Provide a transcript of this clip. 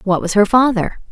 What was her father?